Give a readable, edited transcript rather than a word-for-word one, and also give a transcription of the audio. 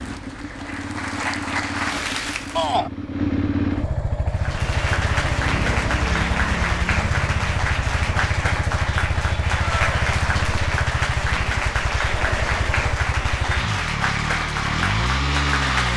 Oh!